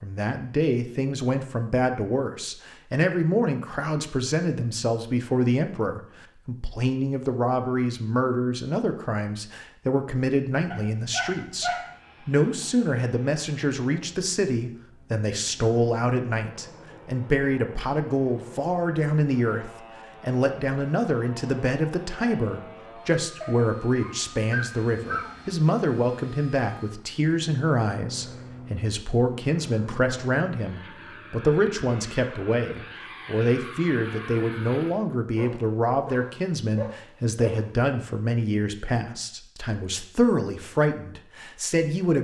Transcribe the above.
From that day, things went from bad to worse, and every morning crowds presented themselves before the emperor, complaining of the robberies, murders, and other crimes that were committed nightly in the streets. No sooner had the messengers reached the city than they stole out at night and buried a pot of gold far down in the earth and let down another into the bed of the Tiber, just where a bridge spans the river. His mother welcomed him back with tears in her eyes, and his poor kinsmen pressed round him, but the rich ones kept away, for they feared that they would no longer be able to rob their kinsmen as they had done for many years past. Time was thoroughly frightened, said he would